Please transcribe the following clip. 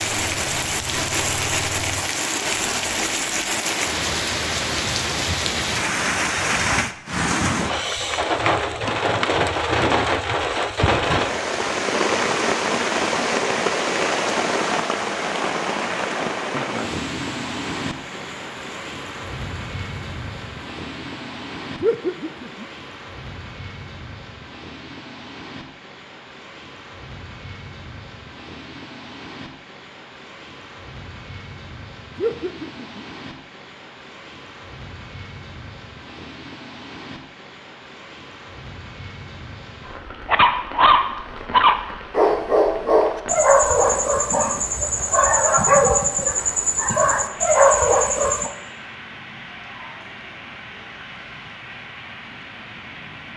(no speech)